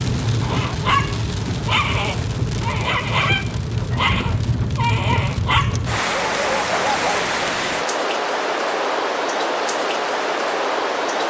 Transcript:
(no speech)